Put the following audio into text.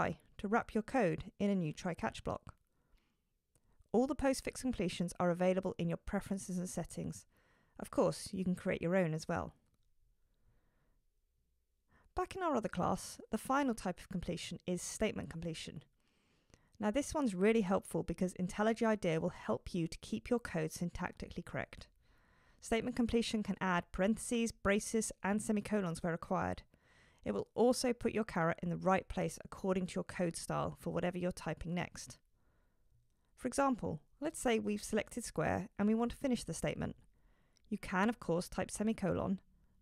to wrap your code in a new try-catch block. All the postfix completions are available in your preferences and settings. Of course, you can create your own as well. Back in our other class, the final type of completion is statement completion. Now this one's really helpful because IntelliJ IDEA will help you to keep your code syntactically correct. Statement completion can add parentheses, braces, and semicolons where required. It will also put your caret in the right place according to your code style for whatever you're typing next. For example, let's say we've selected square and we want to finish the statement. You can, of course, type semicolon,